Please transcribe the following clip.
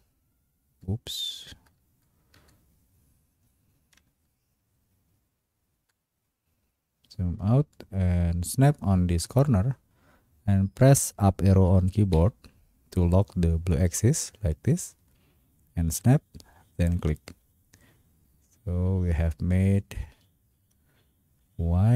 Oops. Zoom out and snap on this corner and press up arrow on keyboard to lock the blue axis like this and snap, then click. So we have made Y